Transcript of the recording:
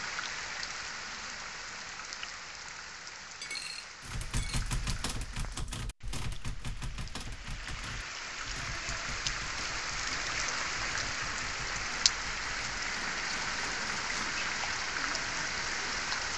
(no speech)